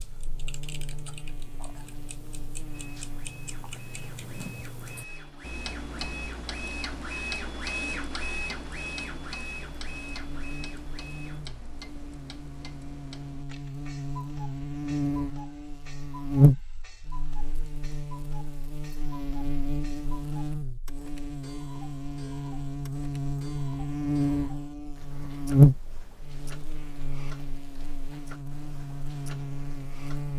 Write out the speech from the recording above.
(no speech)